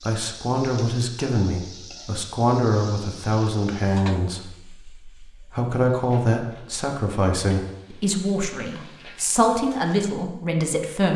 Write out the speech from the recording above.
I squander what is given me, a squanderer with 1,000 hands. How could I call that sacrificing? Is watery. Salting a little renders it firm.